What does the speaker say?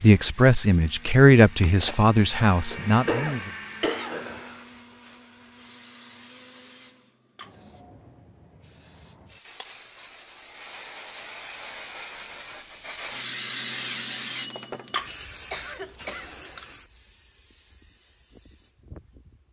The express image carried up to his father's house not only